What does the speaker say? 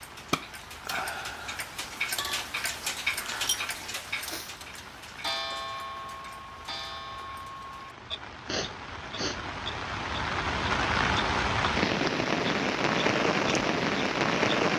(no speech)